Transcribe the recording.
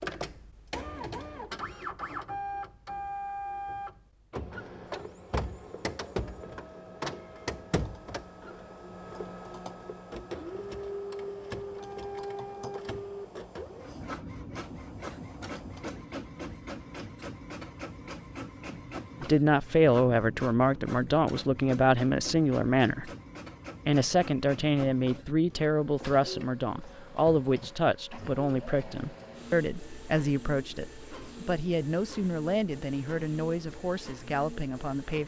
Did not fail, however, to remark that Mordaunt was looking about him in a singular manner. In a second D'Artagnan had made 3 terrible thrusts at Mordaunt, all of which touched, but only pricked him. As he approached it. But he had no sooner landed than he heard a noise of horses galloping upon the pavement.